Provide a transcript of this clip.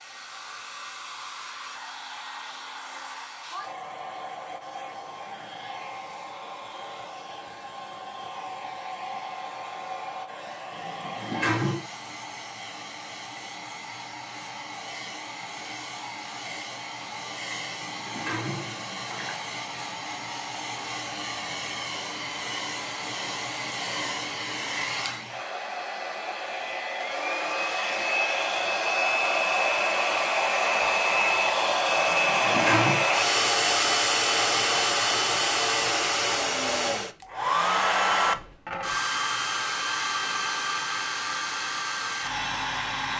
(no speech)